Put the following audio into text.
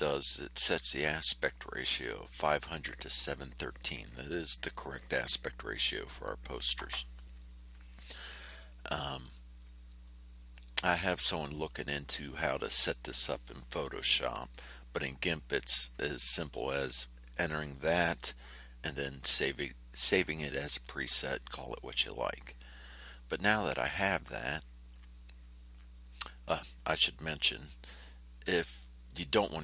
does, it sets the aspect ratio of 500 to 713. That is the correct aspect ratio for our posters. I have someone looking into how to set this up in Photoshop, but in GIMP it's as simple as entering that and then saving it as a preset, call it what you like. But now that I have that, I should mention, if you don't want